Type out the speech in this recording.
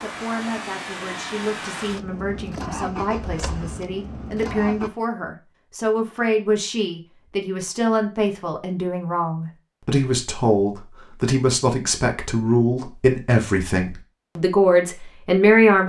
But for a month afterwards, she looked to see him emerging from some byplace in the city and appearing before her. So afraid was she that he was still unfaithful and doing wrong. But he was told that he must not expect to rule in everything. The gourds, and Mary Armstrong